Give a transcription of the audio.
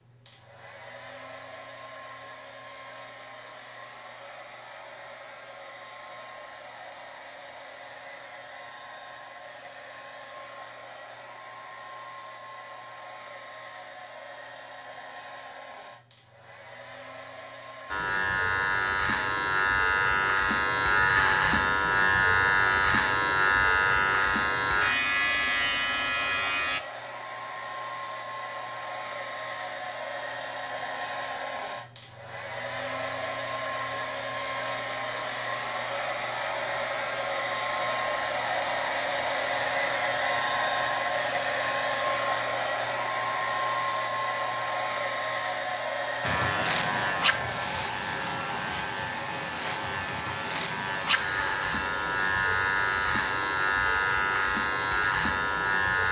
(no speech)